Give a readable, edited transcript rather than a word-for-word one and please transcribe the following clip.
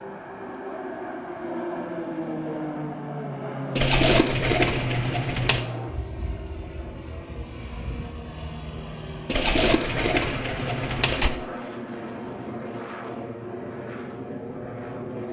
(no speech)